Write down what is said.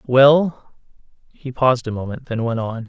Well, he paused a moment, then went on.